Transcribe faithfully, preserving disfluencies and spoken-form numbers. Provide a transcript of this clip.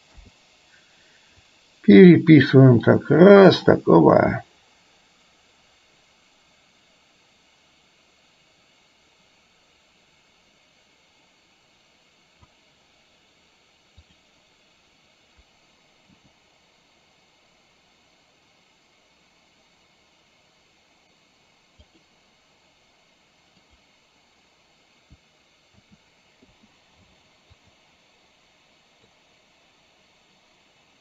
Переписываем как раз такого.